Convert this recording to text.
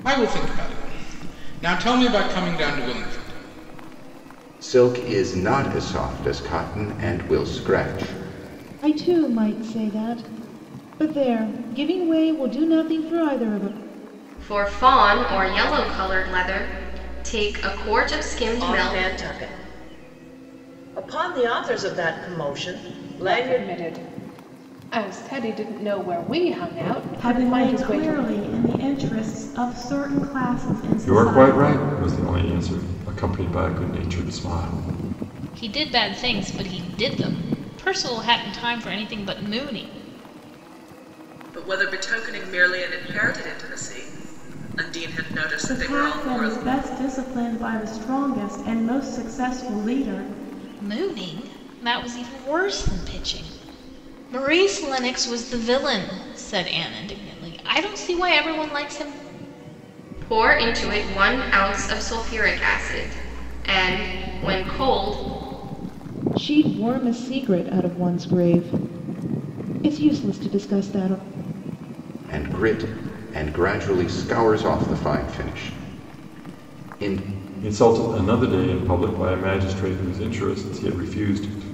I will think about it. Now tell me about coming down to Willingford. Silk is not as soft as cotton and will scratch. I too might say that. But there, giving way will do nothing for either of us. For fawn or yellow-colored leather, take a quart of skimmed milk. Nantucket. Upon the authors of that commotion, Lanyard admitted. As Teddy didn't know where we hung out, having made clearly in the interests of certain classes in society. You are quite right, was the only answer, accompanied by a good-natured smile. He did bad things, but he did them. Percival hadn't time for anything but mooning. But whether betokening merely an inherited intimacy, Undine had noticed that they were all more... The path that is best disciplined by the strongest and most successful leader. Mooning? That was even worse than pitching. Maurice Lennox was the villain, said Anne indignantly. I don't see why everyone likes him. Pour into it 1 ounce of sulfuric acid, and, when cold... She'd worm a secret out of one's grave. It's useless to discuss that. And grit, and gradually scours off the fine finish. Insulted another day in public by a magistrate whose interests he had refused to